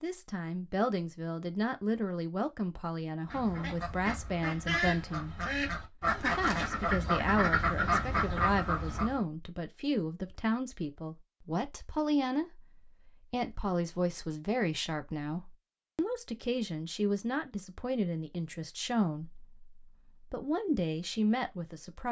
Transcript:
This time Beldingsville did not literally welcome Pollyanna home with brass bands and bunting, perhaps because the hour of her expected arrival was known to but few of the townspeople. "What, Pollyanna?" Aunt Polly's voice was very sharp now. On most occasions she was not disappointed in the interest shown, but one day she met with a surprise.